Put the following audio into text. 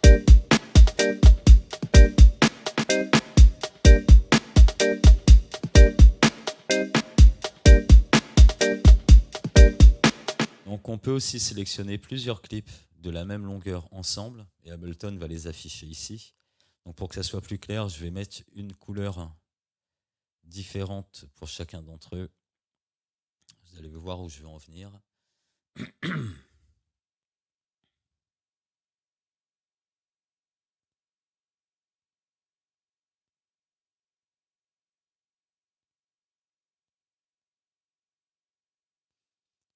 Donc on peut aussi sélectionner plusieurs clips de la même longueur ensemble et Ableton va les afficher ici. Donc pour que ça soit plus clair, je vais mettre une couleur différente pour chacun d'entre eux. Vous allez voir où je vais en venir.